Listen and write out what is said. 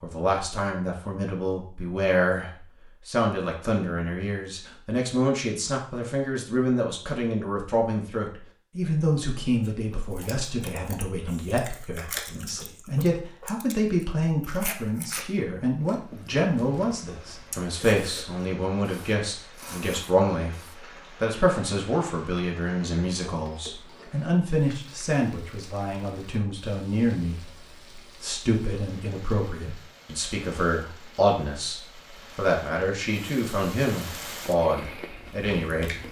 For the last time that formidable beware sounded like thunder in her ears. The next moment she had snapped with her fingers the ribbon that was cutting into her throbbing throat. Even those who came the day before yesterday haven't awakened yet, Your Excellency. And yet, how would they be playing preference here? And what general was this? From his face, only one would have guessed, and guessed wrongly, that his preferences were for billiard rooms and music halls. An unfinished sandwich was lying on the tombstone near me. Stupid and inappropriate. And speak of her oddness. For that matter, she too found him odd, at any rate.